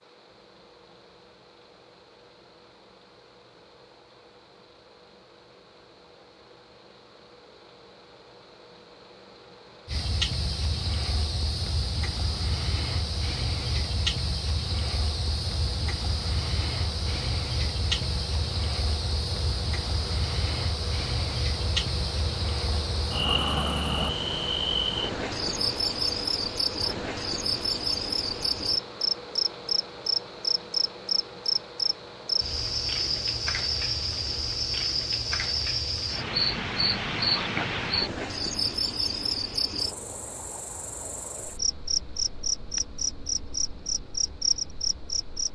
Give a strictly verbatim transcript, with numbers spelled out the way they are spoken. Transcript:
(no speech)